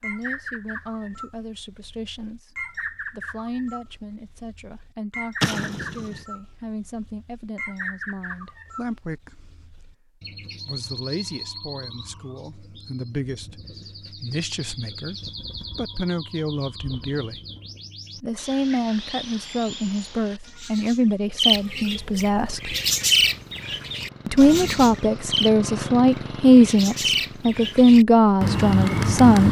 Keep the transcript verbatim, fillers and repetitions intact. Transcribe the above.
From this, he went on to other superstitions, the Flying Dutchman, et cetera, and talked about it mysteriously, having something evidently on his mind. Lampwick was the laziest boy in the school and the biggest mischief maker, but Pinocchio loved him dearly. The same man cut his throat in his birth, and everybody said he was possessed. Between the tropics, there is a slight haziness, like a thin gauze drawn over the sun.